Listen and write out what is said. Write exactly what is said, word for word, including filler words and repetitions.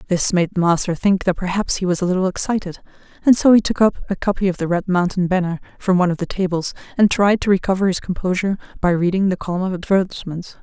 This made the master think that perhaps he was a little excited, and so he took up a copy of the Red Mountain Banner from one of the tables and tried to recover his composure by reading the column of advertisements.